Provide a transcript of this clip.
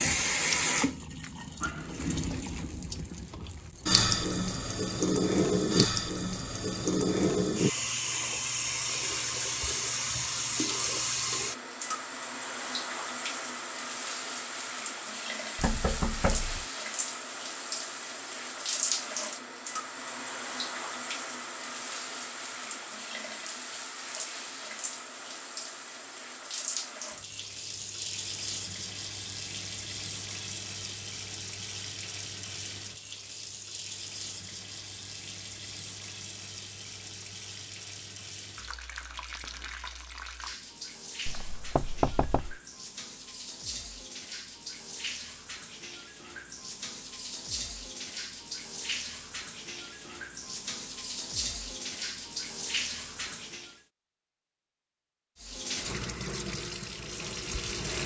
(no speech)